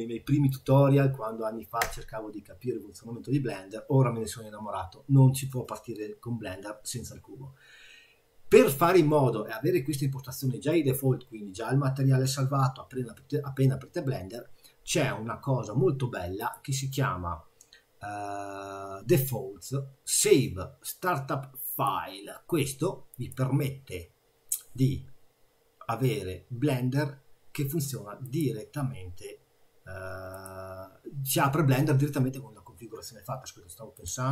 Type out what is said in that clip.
nei miei primi tutorial, quando anni fa cercavo di capire il funzionamento di Blender, ora me ne sono innamorato. Non si può partire con Blender senza il cubo. Per fare in modo e avere queste impostazioni già di default, quindi già il materiale salvato appena aprite Blender, c'è una cosa molto bella che si chiama Defaults Save Startup File. Questo vi permette di avere Blender che funziona direttamente, si apre Blender direttamente con una configurazione fatta. Aspetta, stavo pensando.